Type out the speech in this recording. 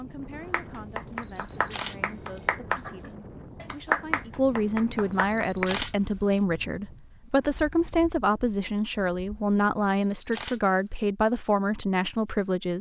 On comparing the conduct and events of this reign with those of the preceding, we shall find equal reason to admire Edward and to blame Richard. But the circumstance of opposition surely will not lie in the strict regard paid by the former to national privileges